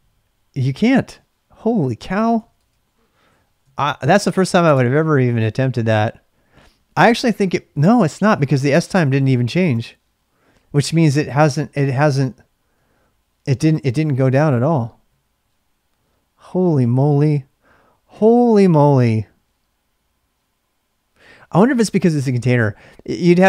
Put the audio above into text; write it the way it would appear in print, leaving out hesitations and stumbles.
You can't. Holy cow. That's the first time I would have ever even attempted that. I actually think no, it's not, because the S time didn't even change, which means it didn't go down at all. Holy moly. Holy moly. I wonder if it's because it's a container. You'd have